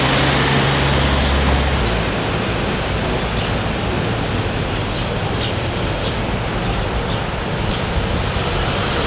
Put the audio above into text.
(no speech)